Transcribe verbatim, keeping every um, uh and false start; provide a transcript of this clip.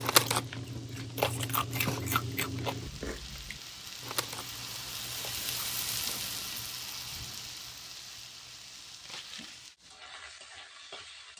(no speech)